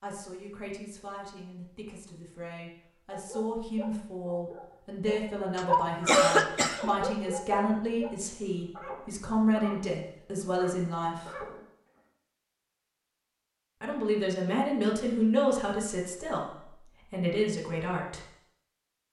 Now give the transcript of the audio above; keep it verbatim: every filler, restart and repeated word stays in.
I saw Eucrates fighting in the thickest of the fray. I saw him fall, and there fell another by his side, fighting as gallantly as he, his comrade in death as well as in life. I don't believe there's a man in Milton who knows how to sit still, and it is a great art.